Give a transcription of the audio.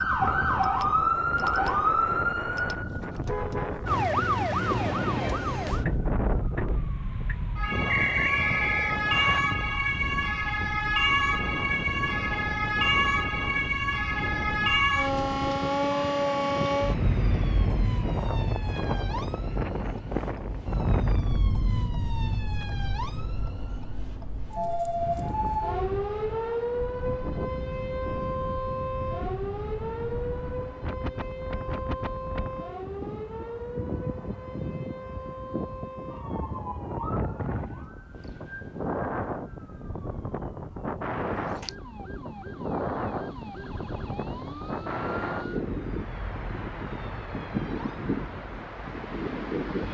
(no speech)